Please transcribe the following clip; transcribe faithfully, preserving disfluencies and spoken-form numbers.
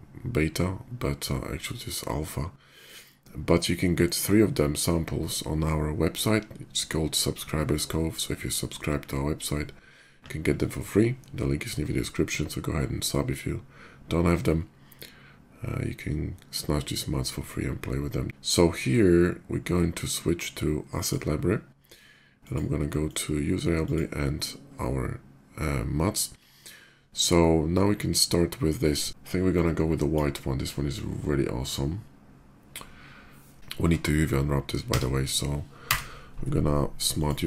beta, but uh, actually it is alpha. But you can get three of them samples on our website. It's called Subscribers Cove. So if you subscribe to our website, you can get them for free. The link is in the video description, so go ahead and sub if you don't have them. Uh, you can snatch these mods for free and play with them. So here we're going to switch to Asset Library. And I'm going to go to User Library and our uh, mods. So now we can start with this. I think we're going to go with the white one. This one is really awesome. We need to U V unwrap this, by the way, so I'm gonna smart